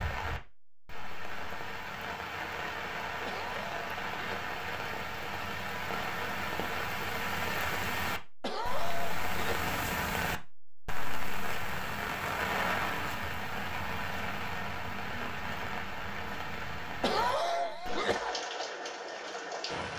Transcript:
(no speech)